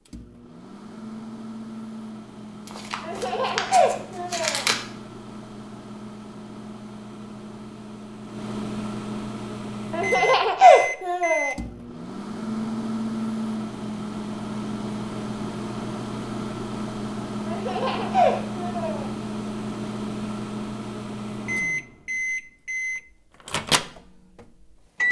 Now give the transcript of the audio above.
(no speech)